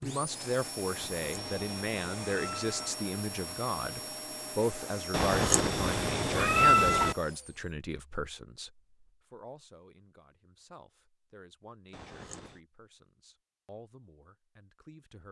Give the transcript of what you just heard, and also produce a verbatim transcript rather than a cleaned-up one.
We must therefore say that in man there exists the image of God, both as regards the divine nature and as regards the Trinity of persons. For also in God himself there is one nature in three persons, all the more, and cleave to her